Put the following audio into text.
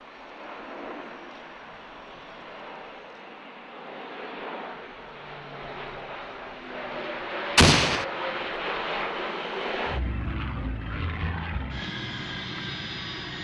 (no speech)